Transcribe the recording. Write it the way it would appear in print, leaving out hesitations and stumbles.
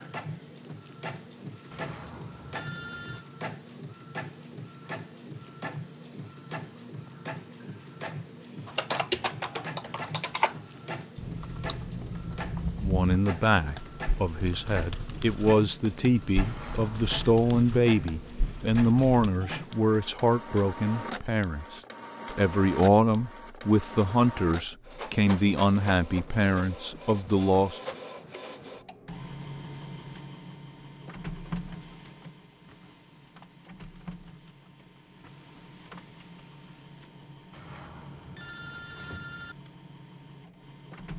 One in the back of his head. It was the teepee of the stolen baby, and the mourners were its heartbroken parents. Every autumn with the hunters came the unhappy parents of the lost.